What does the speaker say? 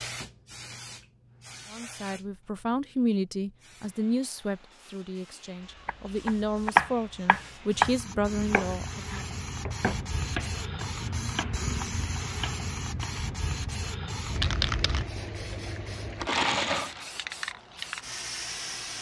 One sighed with profound humility as the news swept through the exchange of the enormous fortune which his brother-in-law had.